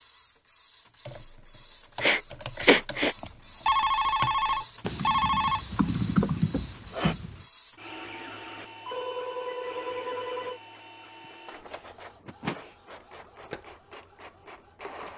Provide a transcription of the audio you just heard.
(no speech)